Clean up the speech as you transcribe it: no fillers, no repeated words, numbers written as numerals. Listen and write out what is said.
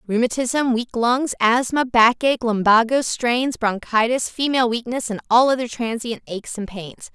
rheumatism, weak lungs, asthma, backache, lumbago, strains, bronchitis, female weakness, and all other transient aches and pains.